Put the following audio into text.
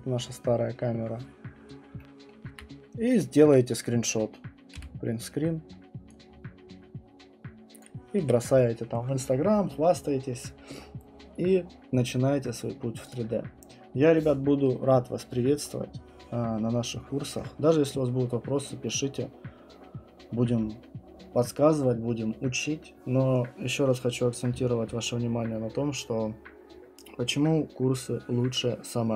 наша старая камера. И сделаете скриншот. Принтскрин. И бросаете там в Инстаграм, хвастаетесь. И начинаете свой путь в 3D. Я, ребят, буду рад вас приветствовать на наших курсах. Даже если у вас будут вопросы, пишите. Будем подсказывать, будем учить. Но еще раз хочу акцентировать ваше внимание на том, что почему курсы лучше самое